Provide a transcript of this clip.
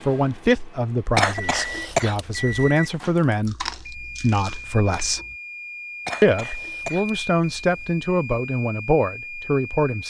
for 1/5 of the prizes. The officers would answer for their men, not for less. Wolverstone stepped into a boat and went aboard to report himself.